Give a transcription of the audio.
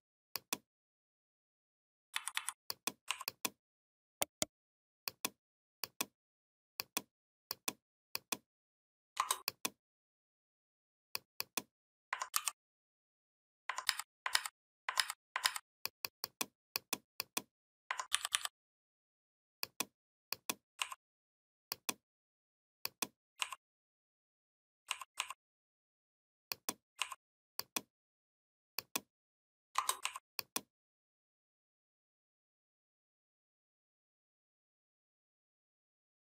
(no speech)